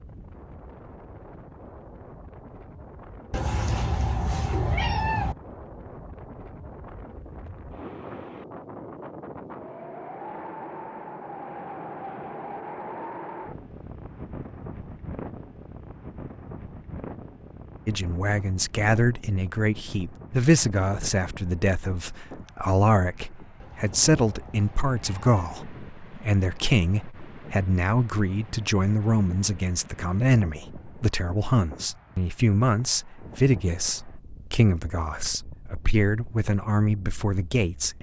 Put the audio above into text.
And wagons gathered in a great heap. The Visigoths, after the death of Alaric, had settled in parts of Gaul, and their king had now agreed to join the Romans against the common enemy, the terrible Huns. In a few months, Witigis, king of the Goths, appeared with an army before the gates